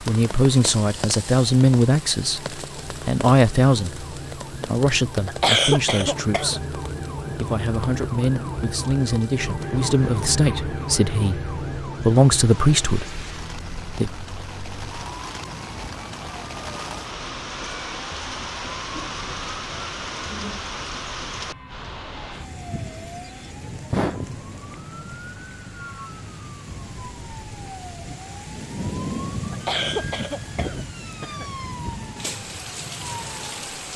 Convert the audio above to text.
when the opposing side has 1,000 men with axes, and I 1,000. I rush at them and finish those troops. If I have 100 men with slings in addition, wisdom of the state, said he, belongs to the priesthood.